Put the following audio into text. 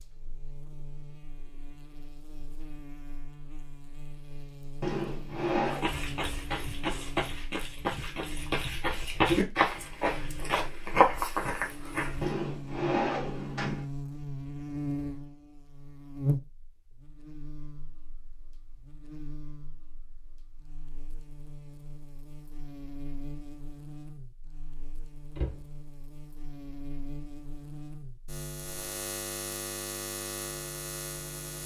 (no speech)